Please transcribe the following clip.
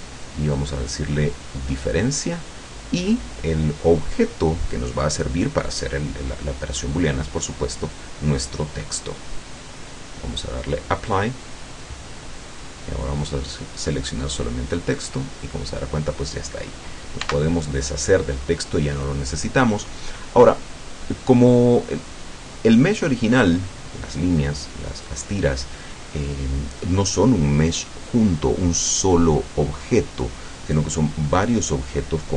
y vamos a decirle diferencia, y el objeto que nos va a servir para hacer la operación booleana es, por supuesto, nuestro texto. Vamos a darle apply y ahora vamos a seleccionar solamente el texto, y como se dará cuenta, pues ya está ahí. Nos podemos deshacer del texto y ya no lo necesitamos. Ahora, como el mesh original, las líneas, las tiras, no son un mesh junto, un solo objeto, sino que son varios objetos